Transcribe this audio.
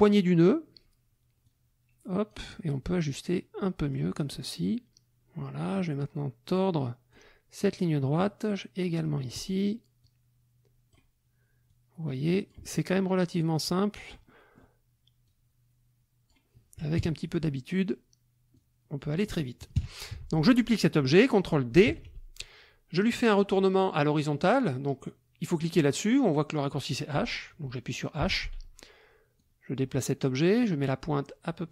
poignée du nœud. Hop, et on peut ajuster un peu mieux comme ceci. Voilà, je vais maintenant tordre cette ligne droite, également ici. Vous voyez, c'est quand même relativement simple. Avec un petit peu d'habitude, on peut aller très vite. Donc je duplique cet objet, CTRL D. Je lui fais un retournement à l'horizontale. Donc il faut cliquer là-dessus. On voit que le raccourci c'est H. Donc j'appuie sur H. Je déplace cet objet, je mets la pointe à peu